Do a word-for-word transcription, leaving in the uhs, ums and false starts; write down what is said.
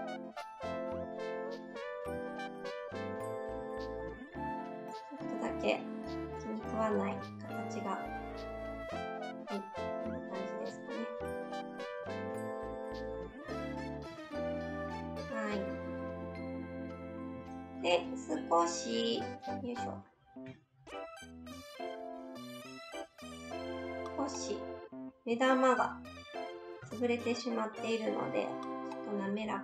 ちょっとだけ気に食わない形が、はい、こんな感じですかね。はい。で、少し、よいしょ。少し目玉が潰れてしまっているので、ちょっと滑らか